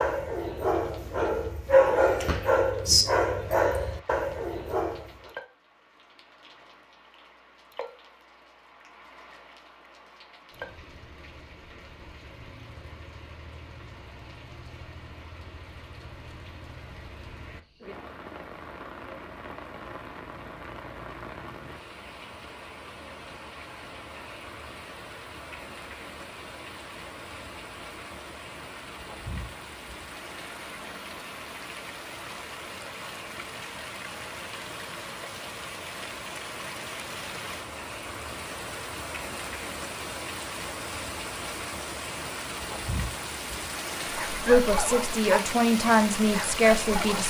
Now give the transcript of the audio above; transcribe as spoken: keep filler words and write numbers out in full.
Group of sixty or twenty tons need scarcely be described.